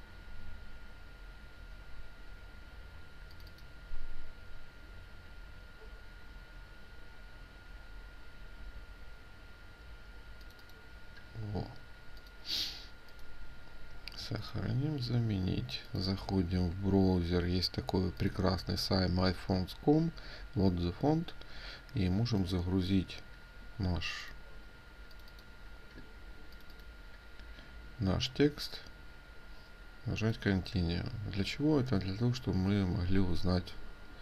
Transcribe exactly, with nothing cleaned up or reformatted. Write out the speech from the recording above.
Сохраним, заменить. Заходим в браузер. Есть такой прекрасный сайт my fonts точка com. Вот the font. И можем загрузить наш, наш текст. Нажать Continue. Для чего это? Для того, чтобы мы могли узнать